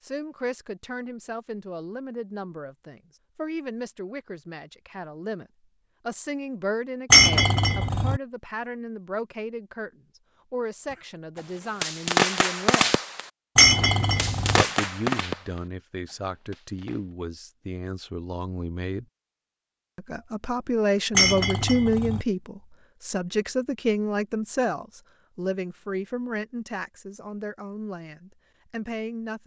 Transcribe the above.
Soon Chris could turn himself into a limited number of things, for even Mr. Wicker's magic had a limit. A singing bird in a cage, a part of the pattern in the brocaded curtains, or a section of the design in the Indian red. What would you have done if they socked it to you, was the answer Longley made. A population of over 2 million people, subjects of the king like themselves, living free from rent and taxes on their own land, and paying nothing